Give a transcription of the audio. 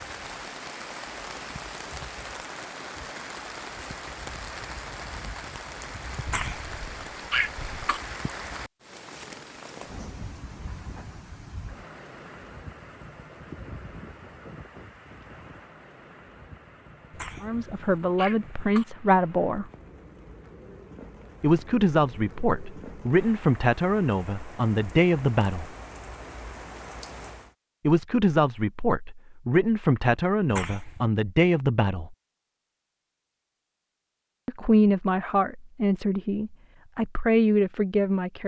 Arms of her beloved Prince Ratibor. It was Kutuzov's report, written from Tataranova on the day of the battle. It was Kutuzov's report, written from Tataranova on the day of the battle. Queen of my heart, answered he, I pray you to forgive my carelessness.